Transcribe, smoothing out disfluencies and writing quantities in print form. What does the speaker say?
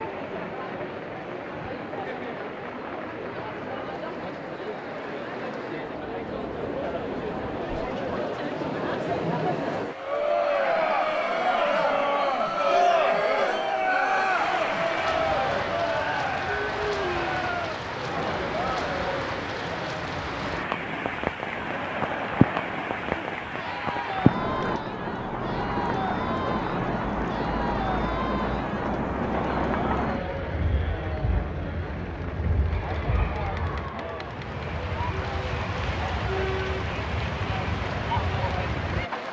(no speech)